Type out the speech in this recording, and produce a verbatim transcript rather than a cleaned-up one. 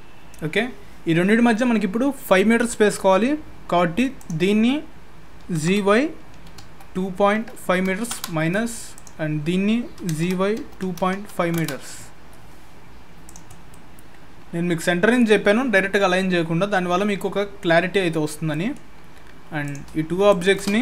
Okay, ఈ రెండింటి మధ్య మనకి ఇప్పుడు ఫైవ్ మీటర్ స్పేస్ కావాలి కాబట్టి దీన్ని GY two point five metres minus and దీన్ని GY two point five metres. నేను మీకు సెంటర్ అని చెప్పాను డైరెక్ట్గా అలైన్ చేయకుండా, దానివల్ల మీకు ఒక క్లారిటీ అయితే వస్తుందని. అండ్ ఈ టూ ఆబ్జెక్ట్స్ని